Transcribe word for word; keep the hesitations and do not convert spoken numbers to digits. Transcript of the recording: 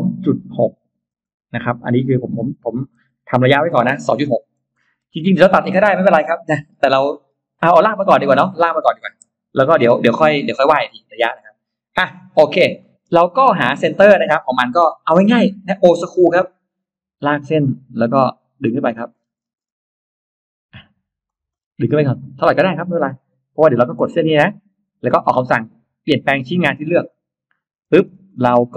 จุดหก นะครับอันนี้คือผมผมผมทำระยะไว้ก่อนนะ สองจุดหก จริงๆเดี๋ยวเราตัดเองก็ได้ไม่เป็นไรครับนะแต่เราเอาล่างมาก่อนดีกว่าเนาะล่างมาก่อนดีกว่าแล้วก็เดี๋ยวเดี๋ยวค่อยเดี๋ยวค่อยว่ายทีระยะนะครับอ่ะโอเคเราก็หาเซนเตอร์นะครับของมันก็เอาง่ายๆนะโอสคูครับลากเส้นแล้วก็ดึงขึ้นไปครับดึงขึ้นไปครับเท่าไหร่ก็ได้ครับไม่เป็นไรเพราะว่าเดี๋ยวเราก็กดเส้นนี้นะแล้วก็ออกคำสั่งเปลี่ยนแปลงชิ้นงานที่เลือกปึ๊บเรา